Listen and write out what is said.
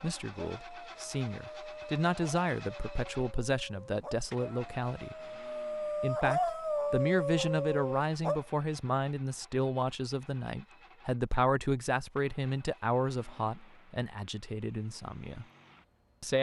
Mr. Gould, Sr., did not desire the perpetual possession of that desolate locality. In fact, the mere vision of it arising before his mind in the still watches of the night had the power to exasperate him into hours of hot and agitated insomnia.